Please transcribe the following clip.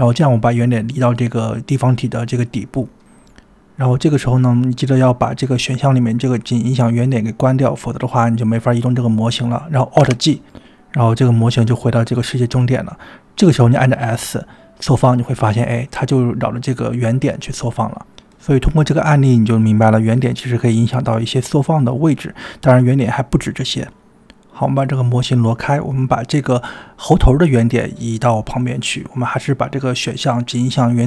然后这样我把圆点移到这个立方体的这个底部。然后这个时候呢，你记得要把这个选项里面这个仅影响圆点给关掉，否则的话你就没法移动这个模型了。然后 Alt G， 然后这个模型就回到这个世界终点了。这个时候你按着 S 缩放，你会发现，哎，它就绕着这个圆点去缩放了。所以通过这个案例，你就明白了圆点其实可以影响到一些缩放的位置。当然，圆点还不止这些。好，我们把这个模型挪开，我们把这个猴头的圆点移到旁边去。我们还是把这个选项仅影响圆